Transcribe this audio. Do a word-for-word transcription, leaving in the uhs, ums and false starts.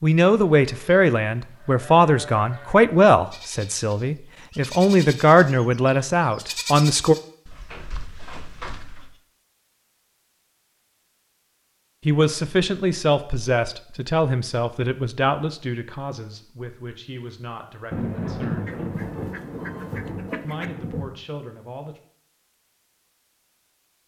"We know the way to Fairyland, where Father's gone, quite well," said Sylvie. "If only the gardener would let us out, on the score—" He was sufficiently self-possessed to tell himself that it was doubtless due to causes with which he was not directly concerned. He reminded the poor children of all the